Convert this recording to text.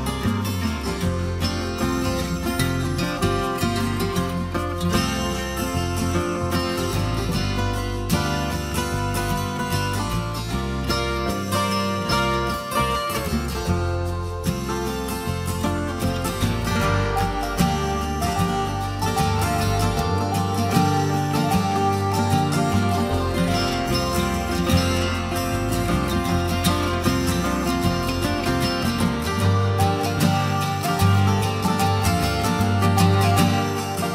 (no speech)